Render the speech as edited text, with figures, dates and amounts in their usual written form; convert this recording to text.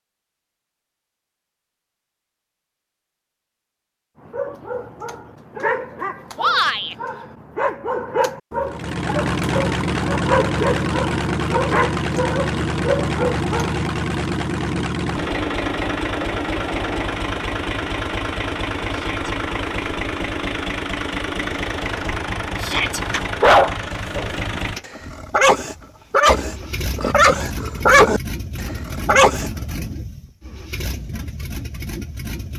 Why?